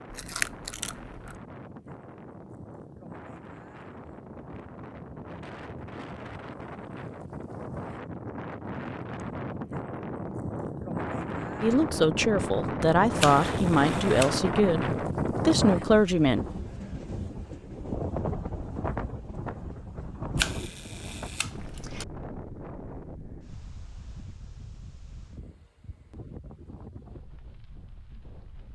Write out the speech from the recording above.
He looked so cheerful that I thought he might do Elsie good. This new clergyman.